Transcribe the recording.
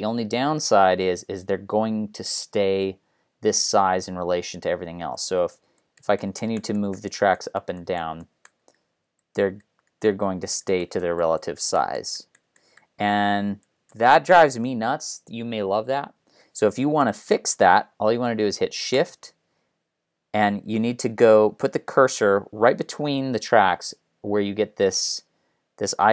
The only downside is they're going to stay this size in relation to everything else. So if I continue to move the tracks up and down, they're going to stay to their relative size. And that drives me nuts. You may love that. So if you want to fix that, all you want to do is hit Shift, and you need to go put the cursor right between the tracks where you get this icon